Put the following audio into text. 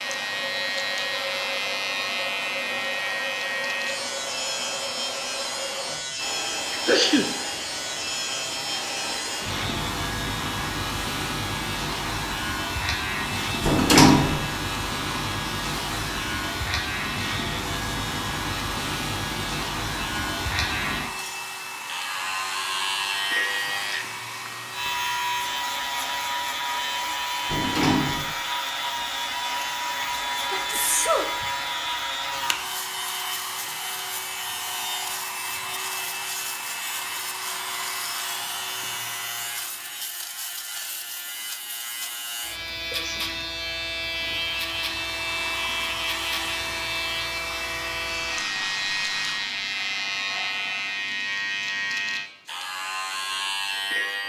(no speech)